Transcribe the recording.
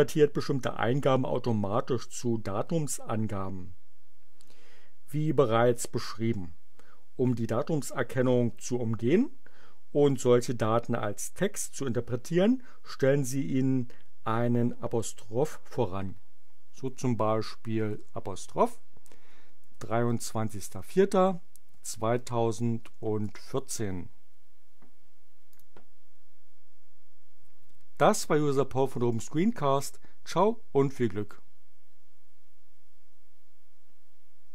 konvertiert bestimmte Eingaben automatisch zu Datumsangaben. Wie bereits beschrieben, um die Datumserkennung zu umgehen und solche Daten als Text zu interpretieren, stellen Sie ihnen einen Apostroph voran. So zum Beispiel Apostroph 23.04.2014. Das war User Paul von Open Screencast. Ciao und viel Glück!